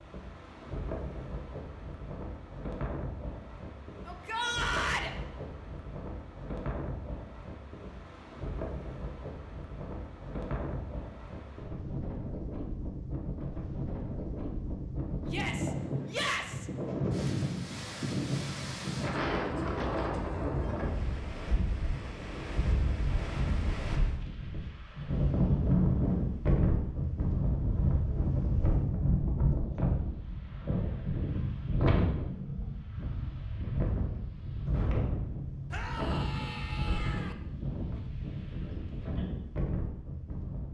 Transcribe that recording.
(no speech)